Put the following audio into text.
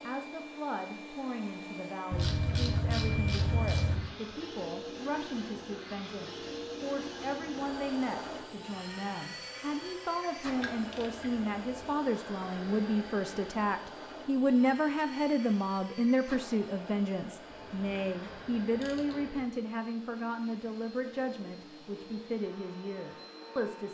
As the flood pouring into the valley sweeps everything before it, the people, rushing to seek vengeance, forced every one they met to join them. Had he thought of him and foreseen that his father's dwelling would be first attacked, he would never have headed the mob in their pursuit of vengeance. Nay, he bitterly repented having forgotten the deliberate judgment which befitted his years.